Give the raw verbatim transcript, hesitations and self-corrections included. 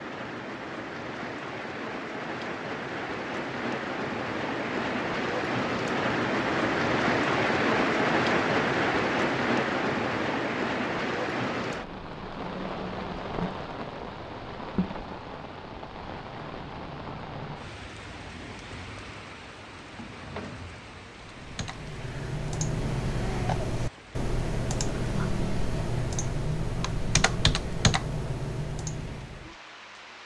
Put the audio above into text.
(no speech)